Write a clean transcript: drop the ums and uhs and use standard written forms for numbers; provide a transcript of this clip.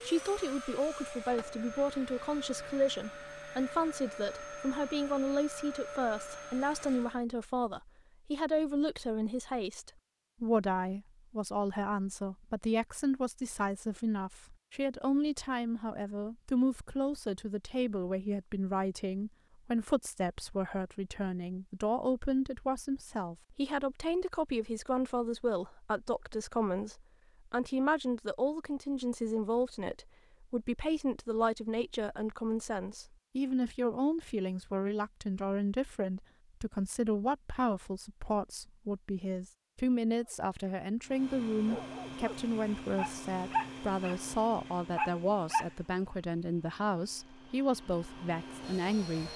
She thought it would be awkward for both to be brought into a conscious collision, and fancied that, from her being on a low seat at first, and now standing behind her father, he had overlooked her in his haste. "Would I?" was all her answer, but the accent was decisive enough. She had only time, however, to move closer to the table where he had been writing, when footsteps were heard returning. The door opened. It was himself. He had obtained a copy of his grandfather's will at Doctors' Commons, and he imagined that all the contingencies involved in it would be patent to the light of nature and common sense. Even if your own feelings were reluctant or indifferent to consider what powerful supports would be his. 2 minutes after her entering the room, Captain Wentworth said, "Brother saw all that there was at the banquet and in the house. He was both vexed and angry.